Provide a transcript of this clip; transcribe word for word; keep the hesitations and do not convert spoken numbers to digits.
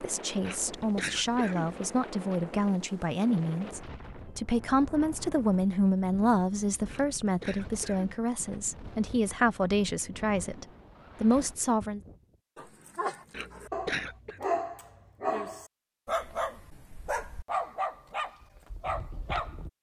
This chaste, almost shy love was not devoid of gallantry by any means. To pay compliments to the woman whom a man loves is the first method of bestowing caresses, and he is half audacious who tries it. The most sovereign...